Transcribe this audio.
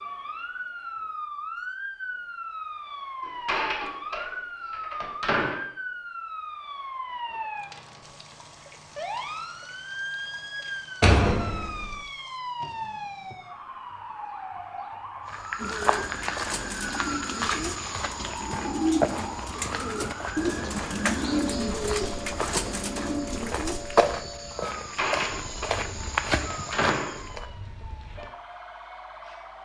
(no speech)